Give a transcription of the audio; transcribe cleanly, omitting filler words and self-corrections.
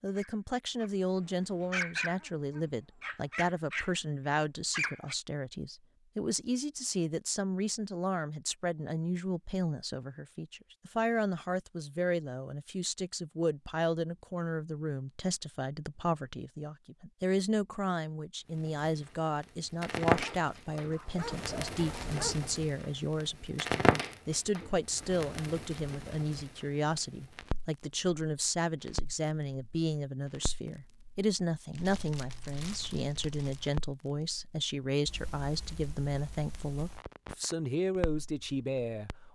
though the complexion of the old gentlewoman was naturally livid, like that of a person vowed to secret austerities. It was easy to see that some recent alarm had spread an unusual paleness over her features. The fire on the hearth was very low, and a few sticks of wood piled in a corner of the room testified to the poverty of the occupant. There is no crime which, in the eyes of God, is not washed out by a repentance as deep and sincere as yours appears to be. They stood quite still and looked at him with uneasy curiosity, like the children of savages examining a being of another sphere. "It is nothing, nothing, my friends," she answered in a gentle voice, as she raised her eyes to give the man a thankful look. "Some heroes did she bear,